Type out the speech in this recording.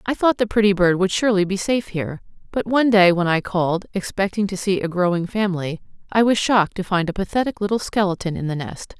I thought the pretty bird would surely be safe here, but one day when I called, expecting to see a growing family, I was shocked to find a pathetic little skeleton in the nest.